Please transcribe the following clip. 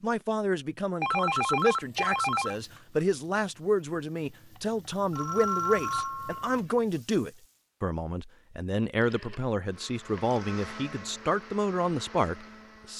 My father has become unconscious, so Mr. Jackson says, but his last words were to me, tell Tom to win the race, and I'm going to do it. For a moment, and then ere the propeller had ceased revolving, if he could start the motor on the Spark, the